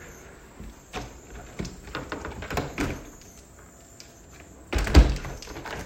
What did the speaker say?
(no speech)